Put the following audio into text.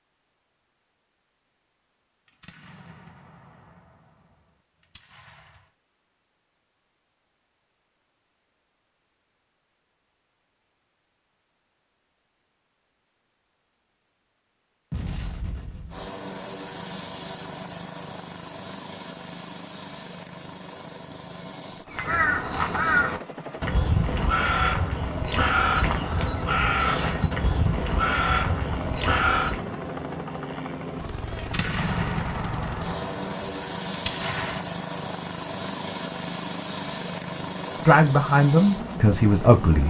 Dragged behind them because he was ugly.